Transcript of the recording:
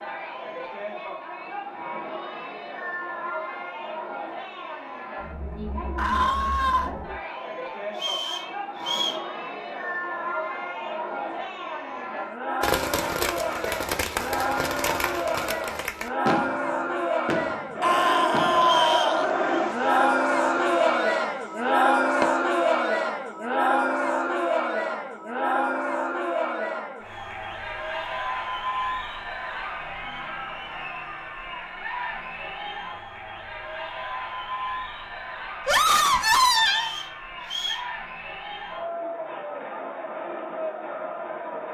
(no speech)